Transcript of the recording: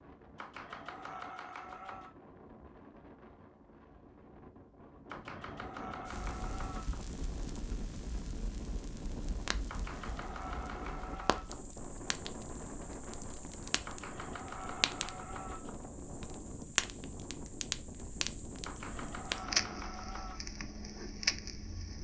(no speech)